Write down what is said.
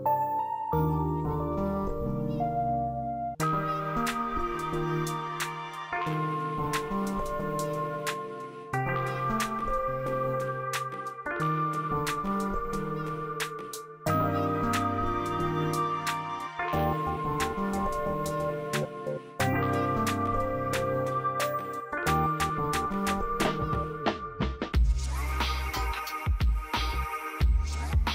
(no speech)